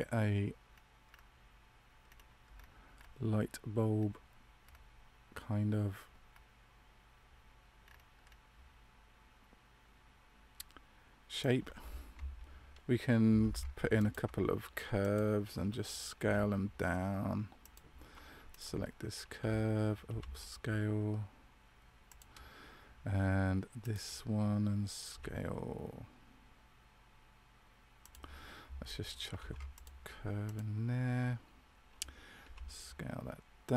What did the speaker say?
a light bulb kind of shape. We can put in a couple of curves and just scale them down. Select this curve, scale, and this one and scale. Let's just chuck a curve in there, scale that